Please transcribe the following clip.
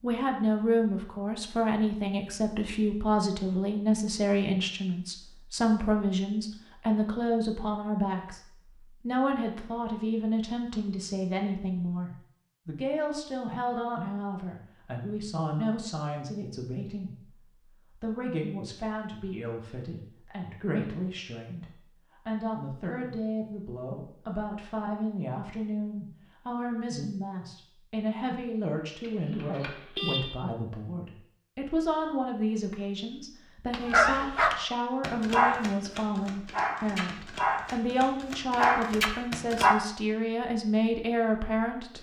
We had no room, of course, for anything except a few positively necessary instruments, some provisions, and the clothes upon our backs. No one had thought of even attempting to save anything more. The gale still held on, however, and we saw no signs of its abating. The rigging was found to be ill-fitted and greatly strained, and on the third day of the blow, about 5 in the afternoon, our mizzen-mast, in a heavy lurch to windward, went by the board. It was on one of these occasions that a soft shower of rain was falling, and the only child of the Princess Wisteria is made heir apparent to